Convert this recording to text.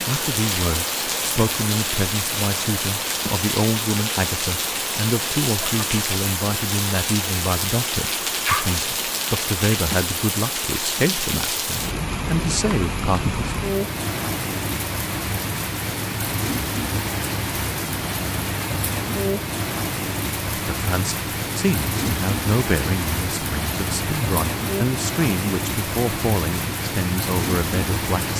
After these words, spoken in the presence of my tutor, of the old woman Agatha, and of 2 or 3 people invited in that evening by the doctor, I think Dr. Weber had the good luck to escape the massacre, and to save Carpenter's Hall. The plants seems to have no bearing on the springs of Spinbronn, and the stream which before falling extends over a bed of black